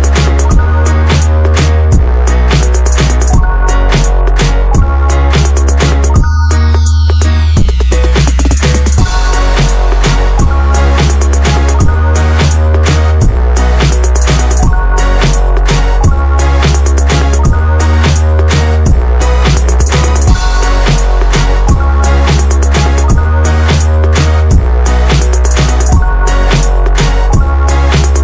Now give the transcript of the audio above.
(no speech)